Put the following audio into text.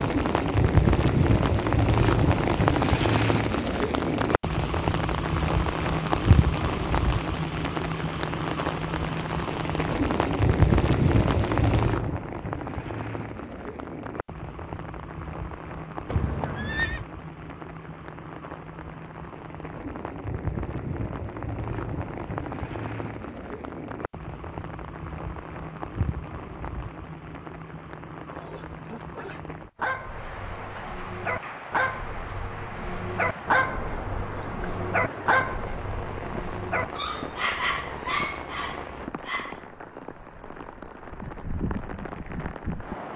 (no speech)